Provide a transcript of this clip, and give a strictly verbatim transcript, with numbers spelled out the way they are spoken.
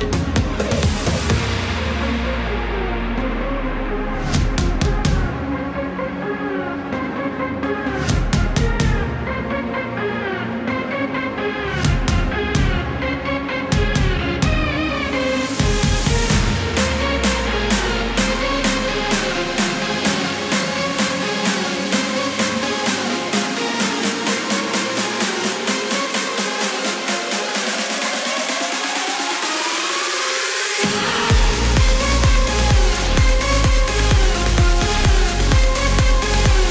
(no speech)